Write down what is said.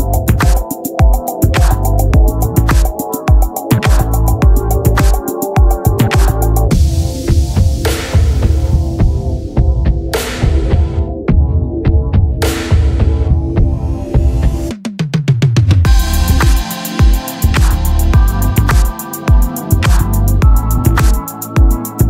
(no speech)